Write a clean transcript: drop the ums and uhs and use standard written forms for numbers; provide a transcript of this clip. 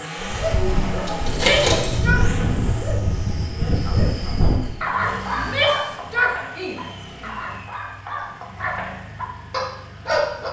Mr. Eagle.